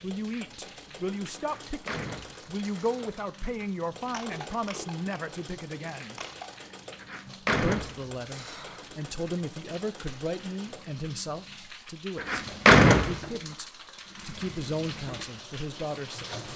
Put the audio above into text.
Will you eat? Will you stop picking? Will you go without paying your fine and promise never to pick it again? I burnt the letter and told him if he ever could write me and himself to do it. If he couldn't, to keep his own counsel for his daughter's sake.